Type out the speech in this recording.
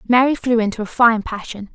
Mary flew into a fine passion.